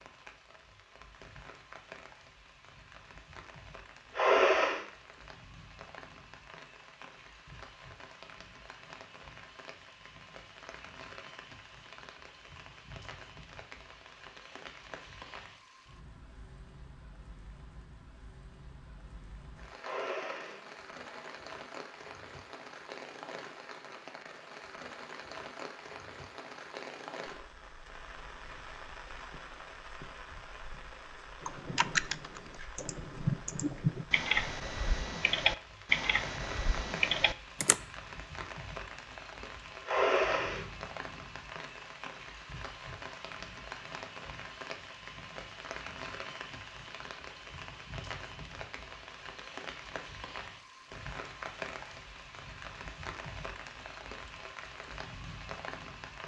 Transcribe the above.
(no speech)